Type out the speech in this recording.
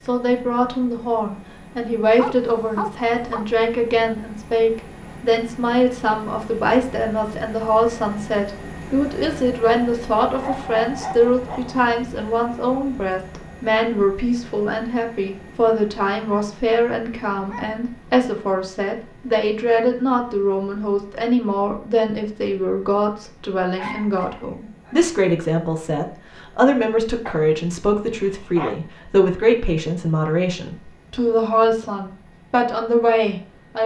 So they brought him the horn, and he waved it over his head, and drank again, and spake. Then smiled some of the bystanders, and the hall's son said, Good is it when the thought of a friend stirreth betimes in one's own breast. Men were peaceful and happy, for the time was fair and calm, and, as aforesaid, they dreaded not the Roman host any more than if they were gods dwelling in Godhome. This great example set, other members took courage and spoke the truth freely, though with great patience and moderation. To the hall's son, but on the way